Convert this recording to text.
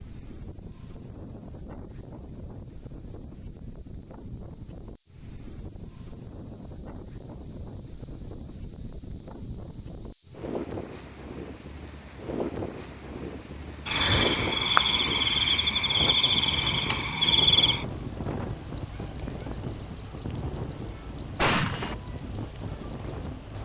(no speech)